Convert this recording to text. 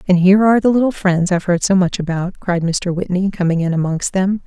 And here are the little friends I've heard so much about, cried Mr. Whitney, coming in amongst them.